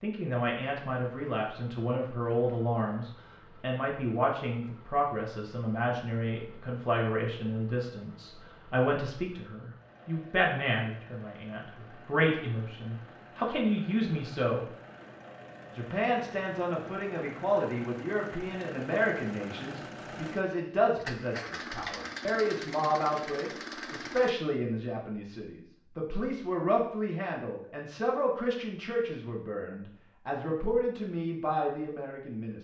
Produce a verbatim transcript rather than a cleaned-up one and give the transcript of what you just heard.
thinking that my aunt might have relapsed into one of her old alarms, and might be watching the progress of some imaginary conflagration in the distance, I went to speak to her. "You bad man!" returned my aunt, with great emotion. "How can you use me so?" "Japan stands on a footing of equality with European and American nations because it does possess this power. Various mob outbreaks, especially in the Japanese cities. The police were roughly handled, and several Christian churches were burned, as reported to me by the American minister.